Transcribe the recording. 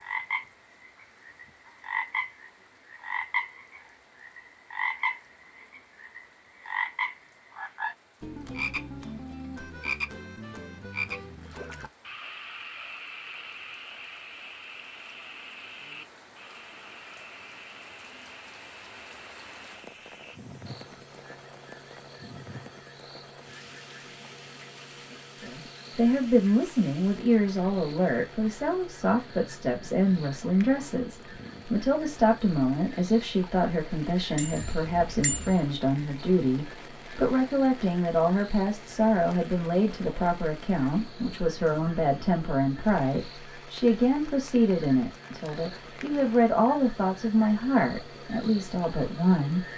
They have been listening with ears all alert for the sound of soft footsteps and rustling dresses. Matilda stopped a moment, as if she thought her confession had perhaps infringed on her duty, but recollecting that all her past sorrow had been laid to the proper account, which was her own bad temper and pride, she again proceeded in it. "Matilda, you have read all the thoughts of my heart, at least all but one.